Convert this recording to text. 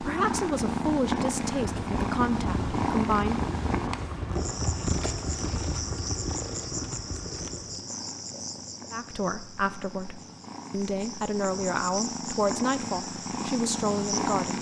Perhaps it was a foolish distaste for the contact, combined. Back to her afterward. One day, at an earlier hour, towards nightfall, she was strolling in the garden.